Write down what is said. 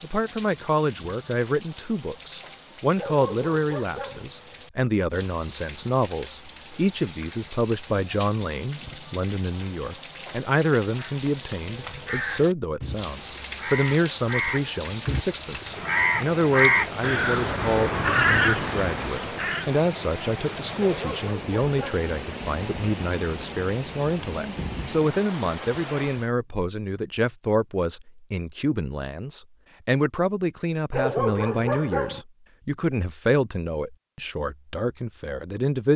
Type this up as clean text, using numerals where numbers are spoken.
Apart from my college work, I have written 2 books, one called Literary Lapses, and the other Nonsense Novels. Each of these is published by John Lane, London and New York, and either of them can be obtained, absurd though it sounds, for the mere sum of 3 shillings and 6pence. In other words, I was what is called a distinguished graduate, and as such I took to school teaching as the only trade I could find that need neither experience nor intellect. So within a month everybody in Mariposa knew that Jeff Thorpe was in Cuban lands, and would probably clean up $500,000 by New Year's. You couldn't have failed to know it. Short, dark and fair, that individual